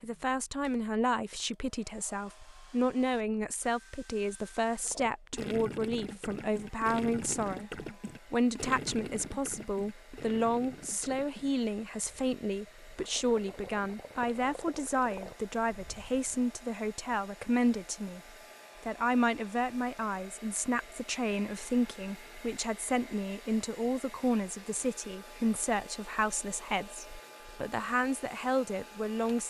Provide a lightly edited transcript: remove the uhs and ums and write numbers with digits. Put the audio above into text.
For the first time in her life, she pitied herself, not knowing that self-pity is the first step toward relief from overpowering sorrow. When detachment is possible, the long, slow healing has faintly but surely begun. I therefore desired the driver to hasten to the hotel recommended to me, that I might avert my eyes and snap the train of thinking which had sent me into all the corners of the city in search of houseless heads. But the hands that held it were long